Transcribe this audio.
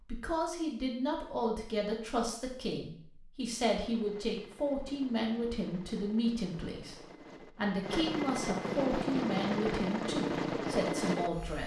Because he did not altogether trust the king, he said he would take 14 men with him to the meeting place, and the king must have 14 men with him too, said Sir Mordred.